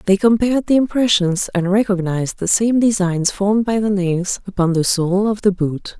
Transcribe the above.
They compared the impressions and recognized the same designs formed by the nails upon the sole of the boot.